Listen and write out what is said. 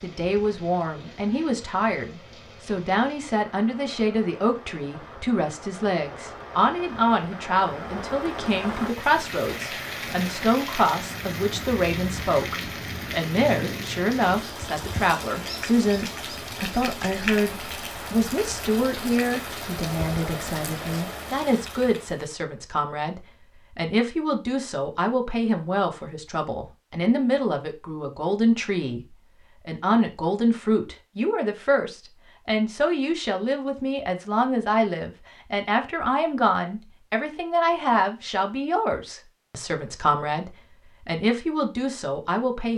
The day was warm, and he was tired, so down he sat under the shade of the oak tree to rest his legs. On and on he traveled until he came to the crossroads, and the stone cross of which the raven spoke. And there, sure enough, sat the traveler. "Susan, I thought I heard... Was Miss Stewart here?" he demanded excitedly. "That is good," said the servant's comrade, "and if he will do so, I will pay him well for his trouble." And in the middle of it grew a golden tree, and on it golden fruit. "You are the first, and so you shall live with me as long as I live, and after I am gone, everything that I have shall be yours," the servant's comrade, "and if you will do so, I will pay